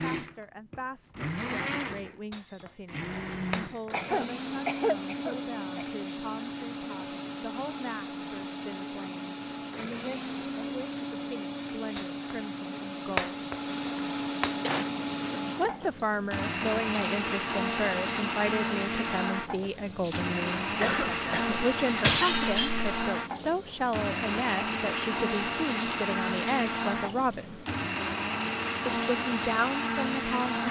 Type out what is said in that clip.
faster and faster get the great wings of the phoenix. Pulled from the sunstone flew down to the palm tree top. The whole mass burst into flames, in the midst of which the phoenix blended crimson and gold. Once a farmer, knowing my interest in birds, invited me to come and see a golden wing woodpecker, which in her costume had built so shallow a nest that she could be seen sitting on the eggs like a robin. Just looking down from the palm